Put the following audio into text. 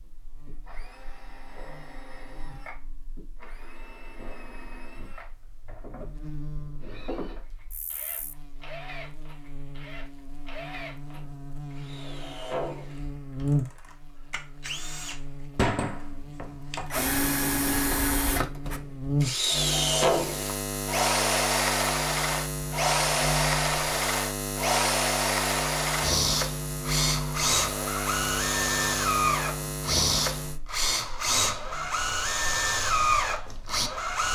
(no speech)